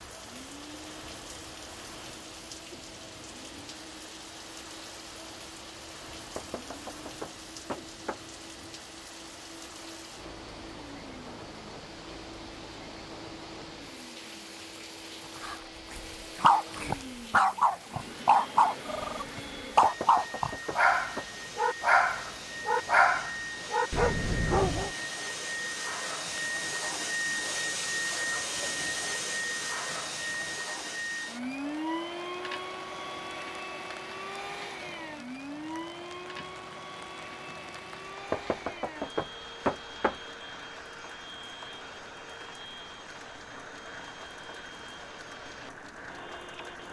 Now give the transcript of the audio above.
(no speech)